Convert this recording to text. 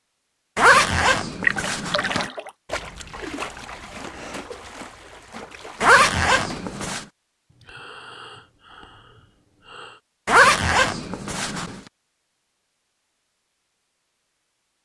(no speech)